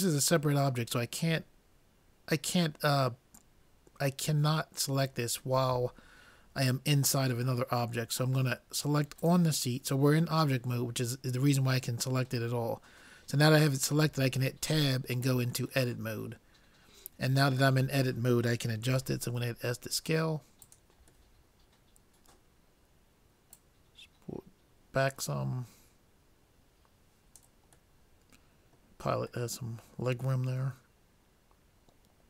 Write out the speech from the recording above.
is a separate object, so I cannot select this while I am inside of another object. So I'm going to select on the seat. So we're in object mode, which is the reason why I can select it at all. So now that I have it selected, I can hit tab and go into edit mode. And now that I'm in edit mode, I can adjust it. So I'm going to hit S to scale. Pull it back some. Pilot has some leg room there.